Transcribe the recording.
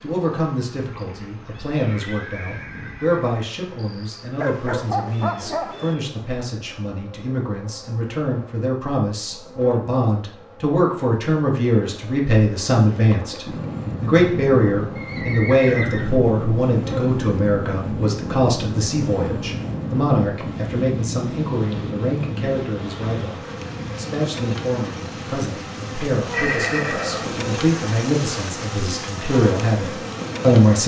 To overcome this difficulty, a plan was worked out whereby ship owners and other persons of means furnish the passage money to immigrants in return for their promise, or bond, to work for a term of years to repay the sum advanced. The great barrier in the way of the poor who wanted to go to America was the cost of the sea voyage. The monarch, after making some inquiry into the rank and character of his rival, dispatched the informant with a present of a pair of purple slippers to complete the magnificence of his imperial habit.